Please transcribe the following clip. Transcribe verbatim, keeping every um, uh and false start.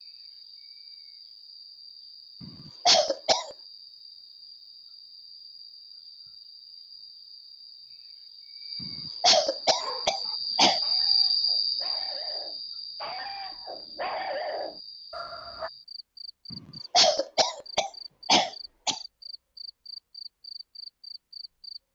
(no speech)